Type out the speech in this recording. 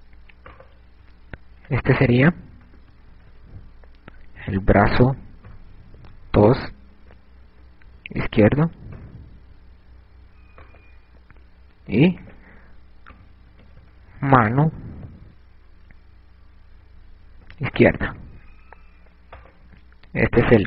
Este sería el brazo 2 izquierdo y mano izquierda. Este es el